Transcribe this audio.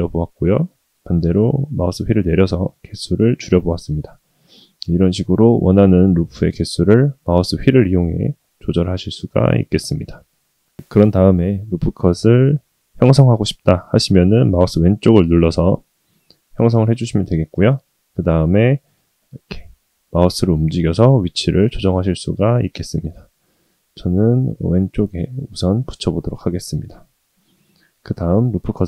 보았고요. 반대로 마우스 휠을 내려서 개수를 줄여보았습니다. 이런 식으로 원하는 루프의 개수를 마우스 휠을 이용해 조절하실 수가 있겠습니다. 그런 다음에 루프 컷을 형성하고 싶다 하시면은 마우스 왼쪽을 눌러서 형성을 해주시면 되겠고요. 그 다음에 이렇게 마우스를 움직여서 위치를 조정하실 수가 있겠습니다. 저는 왼쪽에 우선 붙여보도록 하겠습니다. 그 다음 루프 컷을